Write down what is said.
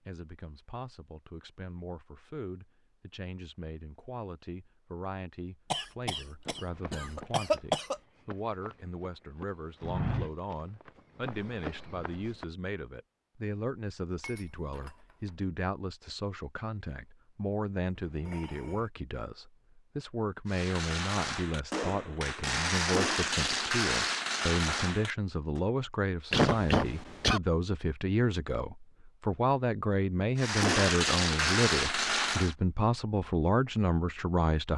As it becomes possible to expend more for food, the change is made in quality, variety, flavor, rather than in quantity. The water in the western rivers long flowed on, undiminished by the uses made of it. The alertness of the city dweller is due doubtless to social contact more than to the immediate work he does. This work may or may not be less thought-awakening than work with simple tools, but in the conditions of the lowest grade of society to those of 50 years ago. For while that grade may have been bettered only a little, it has been possible for large numbers to rise to